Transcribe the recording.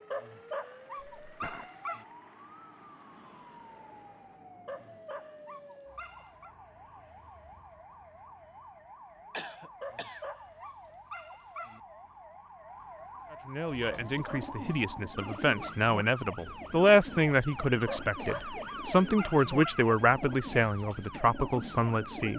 Saturnalia and increase the hideousness of events now inevitable. The last thing that he could have expected. Something towards which they were rapidly sailing over the tropical sunlit sea.